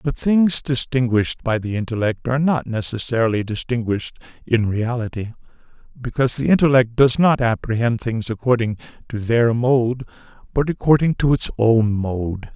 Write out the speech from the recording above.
But things distinguished by the intellect are not necessarily distinguished in reality, because the intellect does not apprehend things according to their mode, but according to its own mode.